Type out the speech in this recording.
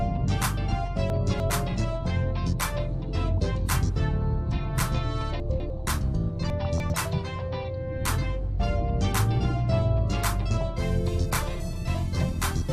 (no speech)